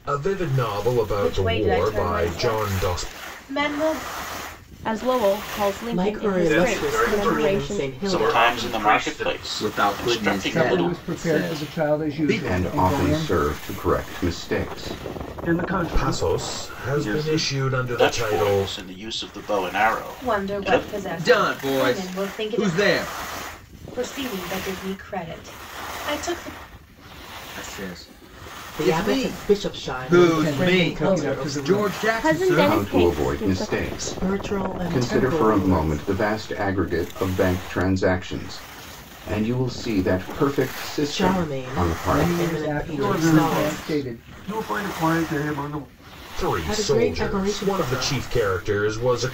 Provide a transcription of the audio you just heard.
A vivid novel about the war by John Dos. Menlo, as Lowell calls Lincoln in his commemoration. Sometimes in the marketplace, without instructing the little, was prepared for the child as usual, and often served to correct mistakes. In the country, Passos has been issued under the title in the use of the bow and arrow. Wonder what possesses. Done, boys. Who's there? Proceeding that gives me credit. I took the. That's the abbot of Bishopshire. Who's me? George Jackson. How to avoid mistakes. Consider for a moment the vast aggregate of bank transactions, and you will see that perfect system on the part of you will find a quiet day among the 3 soldiers. One of the chief characters was a